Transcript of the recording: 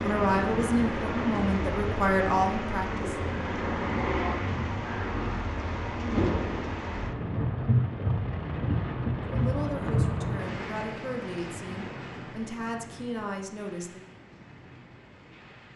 An arrival was an important moment that required all her practice. For a little, their host returned, rather hurriedly it seemed, and Tad's keen eyes noticed that